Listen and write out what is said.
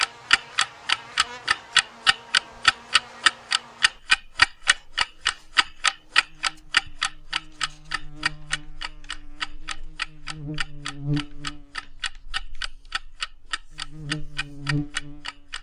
(no speech)